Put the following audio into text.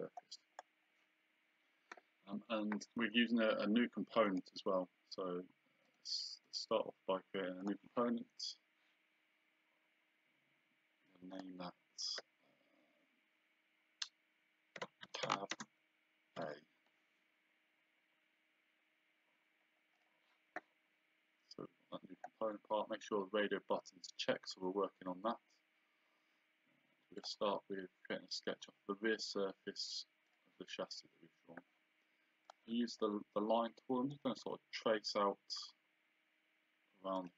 surface. And we're using a new component as well. So let's start off by creating a new component. We'll name that tab A. So we've got that new component part. Make sure the radio button's checked, so we're working on that. We're going to start with creating a sketch of the rear surface of the chassis that we've drawn. Use the line tool. I'm just going to sort of trace out around the